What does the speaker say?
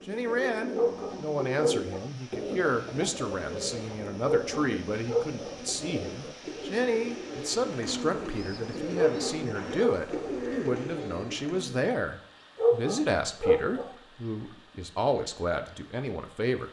Jenny Wren. No one answered him. He could hear Mr. Wren singing in another tree, but he couldn't see him. Jenny! It suddenly struck Peter that if he hadn't seen her do it, he wouldn't have known she was there. What is it? Asked Peter, who is always glad to do anyone a favor.